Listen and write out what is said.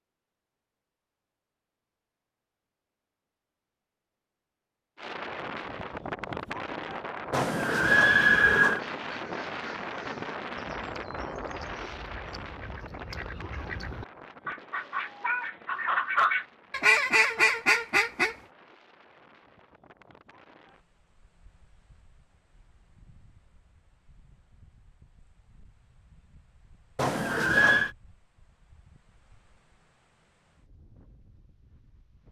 (no speech)